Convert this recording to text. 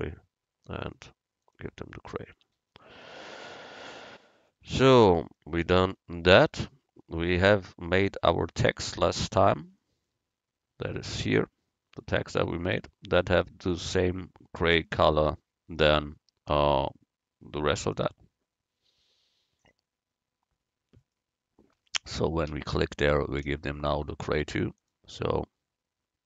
and give them the gray. So we done that. We have made our text last time. That is here, the text that we made, that have the same gray color than the rest of that. So when we click there, we give them now the gray too. So